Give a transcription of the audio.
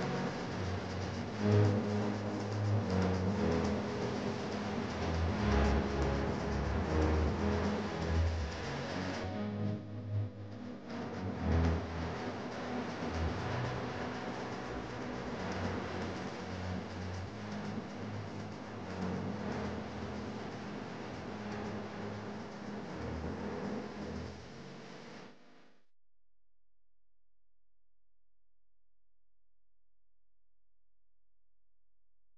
(no speech)